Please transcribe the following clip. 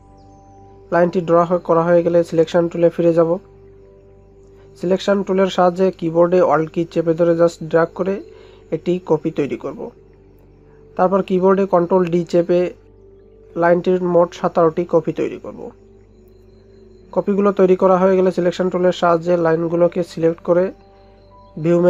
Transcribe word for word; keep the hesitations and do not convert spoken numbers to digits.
লাইনটি ড্র করা হয়ে গেলে সিলেকশন টুলে ফিরে যাব। সিলেকশন টুলের সাহায্যে কিবোর্ডে অল্ট কি চেপে ধরে জাস্ট ড্র্যাগ করে একটি কপি তৈরি করব। তারপর কিবোর্ডে কন্ট্রোল ডি চেপে লাইনটির মোট সতেরোটি কপি তৈরি করব। কপিগুলো তৈরি করা হয়ে গেলে সিলেকশন টুলের সাহায্যে লাইনগুলোকে সিলেক্ট করে ভিউ